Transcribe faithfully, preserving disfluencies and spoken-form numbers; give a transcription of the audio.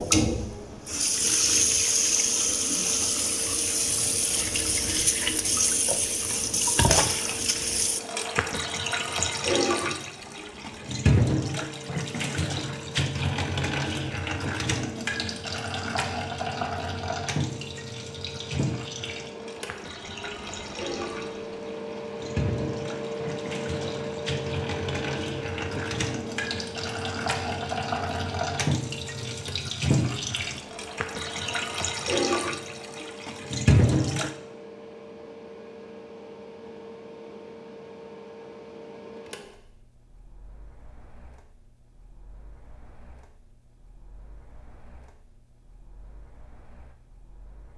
(no speech)